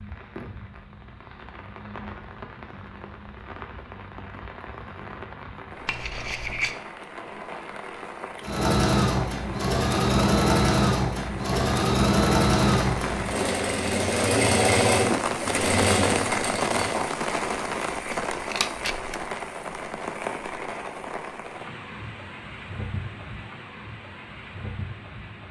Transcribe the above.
(no speech)